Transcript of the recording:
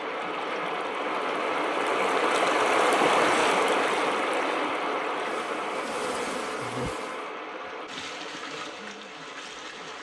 (no speech)